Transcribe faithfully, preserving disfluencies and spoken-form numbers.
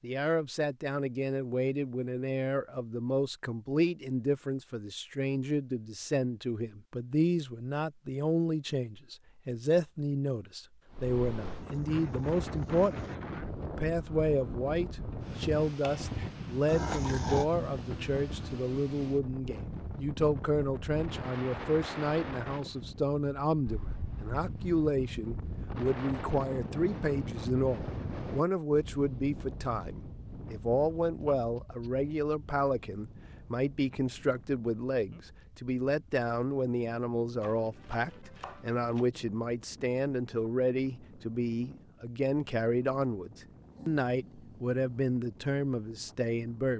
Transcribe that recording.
The Arab sat down again and waited with an air of the most complete indifference for the stranger to descend to him. But these were not the only changes. As Ethne noticed, they were not. Indeed, the most important. A pathway of white shell dust led from the door of the church to the little wooden gate. You told Colonel Trench on your first night in the House of Stone at Omdurman. An occultation would require three pages in all, one of which would be for time. If all went well, a regular palanquin might be constructed with legs, to be let down when the animals are all packed, and on which it might stand until ready to be again carried onwards. One night would have been the term of his stay in Berber.